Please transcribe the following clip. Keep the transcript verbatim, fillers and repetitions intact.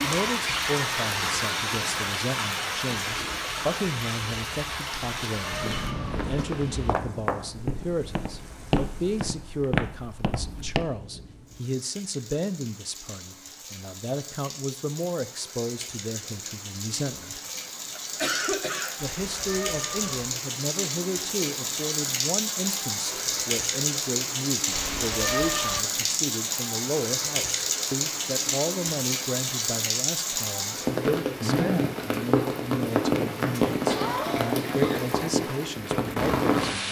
In order to fortify himself against the resentment of James, Buckingham had effected popularity and entered into the cabals of the Puritans. But being secure of the confidence of Charles, he had since abandoned this party, and on that account was the more exposed to their hatred and resentment. The history of England had never hitherto afforded one instance where any great movement or revolution had proceeded from the lower house. That all the money granted by the last Parliament had been expended on military needs, and great anticipations were